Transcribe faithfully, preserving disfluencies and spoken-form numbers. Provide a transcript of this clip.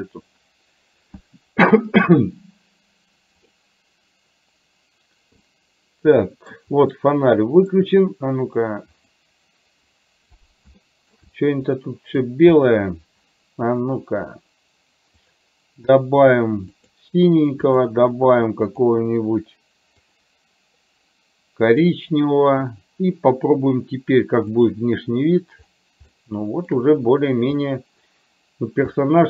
esto. Так, вот фонарь выключен. А ну-ка. Что-нибудь тут все белое. А ну-ка. Добавим синенького, добавим какого-нибудь коричневого. И попробуем теперь, как будет внешний вид. Ну вот уже более-менее персонаж